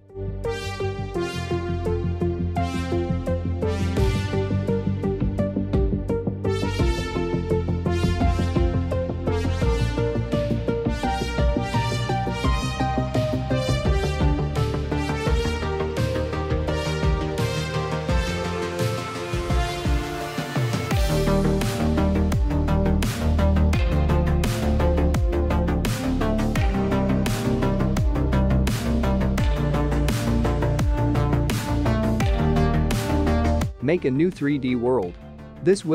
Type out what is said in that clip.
Make a new 3D world. This will